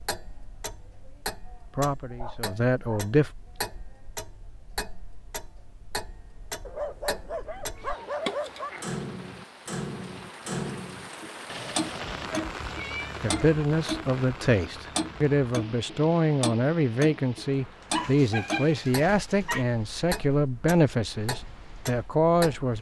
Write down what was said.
properties of that or different. The bitterness of the taste. Negative of bestowing on every vacancy these ecclesiastic and secular benefices, their cause was